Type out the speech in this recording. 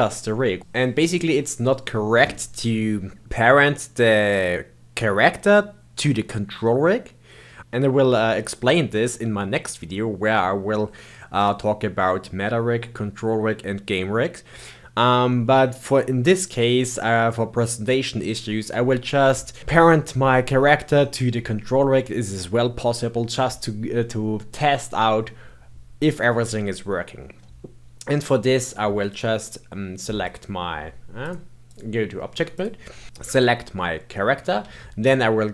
the rig. And basically it's not correct to parent the character to the control rig. And I will explain this in my next video, where I will talk about meta rig, control rig and game rigs. But in this case, for presentation issues, I will just parent my character to the control rig. This is well possible, just to test out if everything is working. And for this, I will just select my go to object mode, select my character, then I will